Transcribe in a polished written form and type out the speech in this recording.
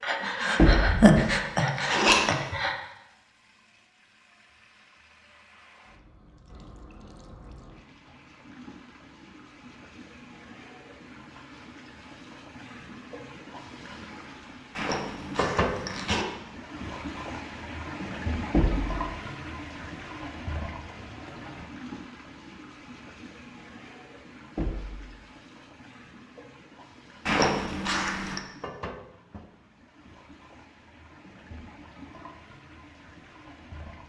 (no speech)